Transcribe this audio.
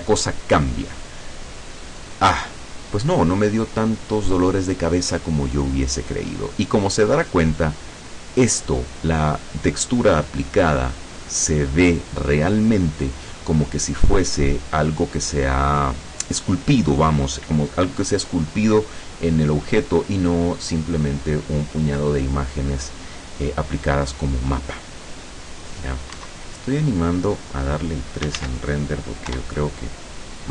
cosa cambia. Pues no me dio tantos dolores de cabeza como yo hubiese creído. Y como se dará cuenta, la textura aplicada, se ve realmente como que si fuese algo que se ha esculpido, como algo que se ha esculpido en el objeto y no simplemente un puñado de imágenes aplicadas como mapa. ¿Ya? Estoy animando a darle el 3 en render porque yo creo que